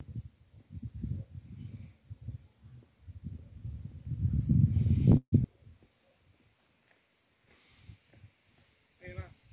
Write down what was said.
(no speech)